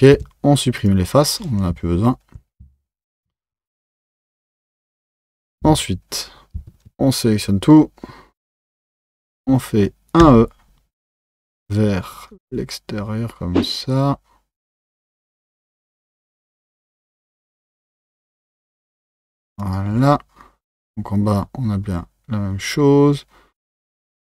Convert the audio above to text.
Ok, on supprime les faces, on n'en a plus besoin. Ensuite, on sélectionne tout. On fait un E vers l'extérieur comme ça. Voilà. Donc en bas, on a bien la même chose.